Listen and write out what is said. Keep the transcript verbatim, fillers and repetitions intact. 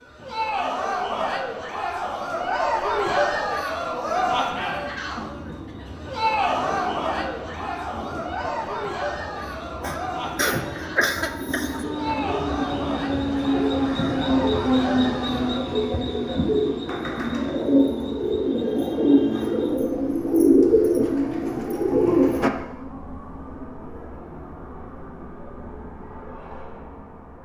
(no speech)